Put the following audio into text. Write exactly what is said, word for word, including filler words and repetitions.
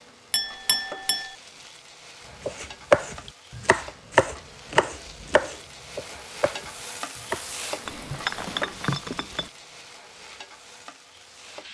(no speech)